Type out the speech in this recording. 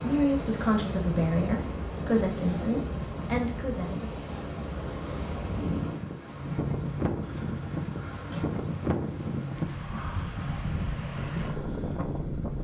Marius was conscious of a barrier, Cosette's innocence, and Cosette's.